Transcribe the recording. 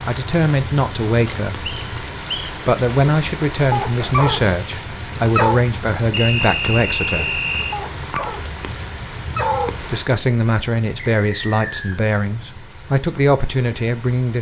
I determined not to wake her, but that when I should return from this new search, I would arrange for her going back to Exeter. Discussing the matter in its various lights and bearings, I took the opportunity of bringing this